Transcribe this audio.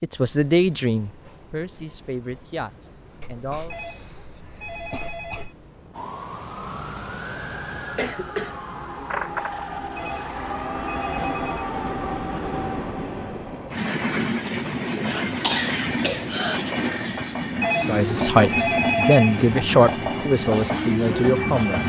It was the Daydream, Percy's favorite yacht, and all Rice's heart. Then give a sharp whistle as a signal to your comrade.